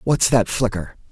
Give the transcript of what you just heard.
What's that flicker?